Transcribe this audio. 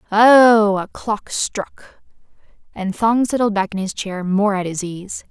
Oh, a clock struck, and Thong settled back in his chair more at his ease.